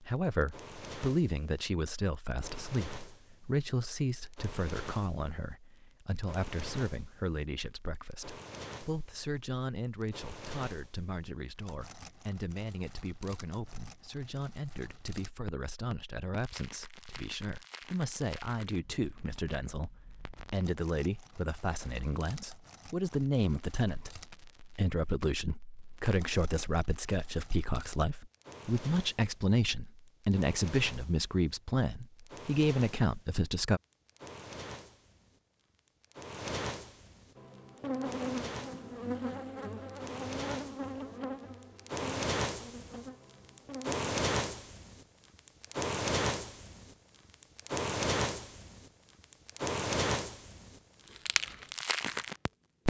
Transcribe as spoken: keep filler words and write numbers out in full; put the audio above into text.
However, believing that she was still fast asleep, Rachel ceased to further call on her until after serving her ladyship's breakfast. Both Sir John and Rachel tottered to Marjory's door, and demanding it to be broken open, Sir John entered to be further astonished at her absence, to be sure. "I must say I do too, Mister Denzil," ended the lady with a fascinating glance. "What is the name of the tenant?" interrupted Lucian, cutting short this rapid sketch of Peacock's life. With much explanation and an exhibition of Miss Greaves' plan, he gave an account of his discovery.